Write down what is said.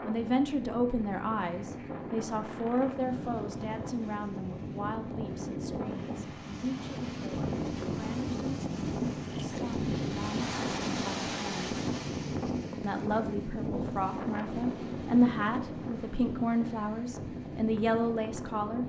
When they ventured to open their eyes, they saw 4 of their foes dancing round them with wild leaps and screams, each of the 4 brandished in his hand a scarf of long silken cotton threads. And that lovely purple frock, Martha, and the hat with the pink cornflowers, and the yellow lace collar,